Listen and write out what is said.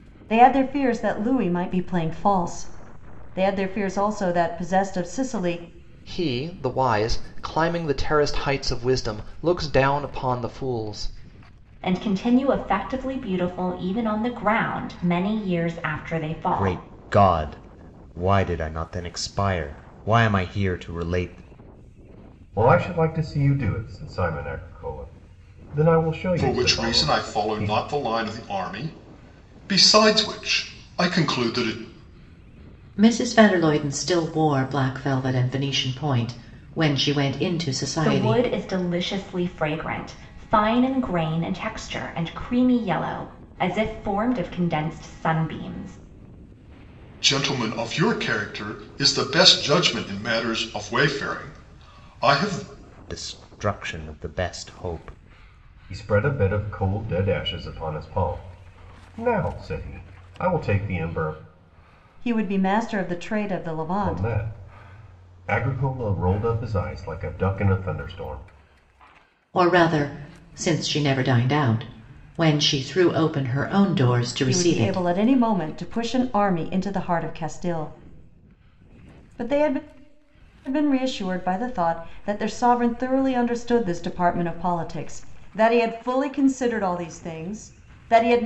They had their fears that Louis might be playing false. They had their fears also that, possessed of Sicily, he, the wise, climbing the terraced heights of wisdom, looks down upon the fools, and continue effectively beautiful even on the ground many years after they fall. Great God! Why did I not then expire? Why am I here to relate? Well, I should like to see you do it, said Simon Agricola. Then I will show you. For which reason I follow not the line of the army, besides which I conclude that it... Mrs. van der Luyden still wore black velvet and Venetian point when she went into society. The wood is deliciously fragrant, fine in grain and texture, and creamy yellow, as if formed of condensed sunbeams. Gentlemen of your character is the best judgment in matters of wayfaring. I have... Destruction of the best hope. He spread a bed of cold dead ashes upon his palm. Now, said he, I will take the ember. He would be master of the trade of the Levant. On that, Agricola rolled up his eyes like a duck in a thunderstorm. Or rather, since she never dined out, when she threw open her own doors to receive it. He would be able at any moment to push an army into the heart of Castile. But they had been reassured by the thought that their sovereign thoroughly understood this department of politics, that he had fully considered all these things, that he had